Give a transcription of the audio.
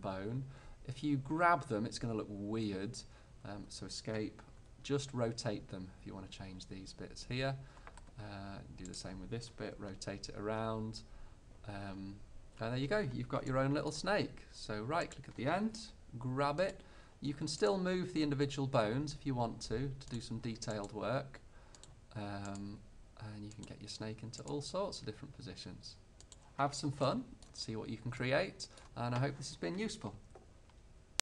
bone. If you grab them, it's going to look weird. So escape, just rotate them if you want to change these bits here. Do the same with this bit, rotate it around. And there you go, you've got your own little snake. So right click at the end, grab it. You can still move the individual bones if you want to do some detailed work. And you can get your snake into all sorts of different positions. Have some fun, see what you can create, and I hope this has been useful.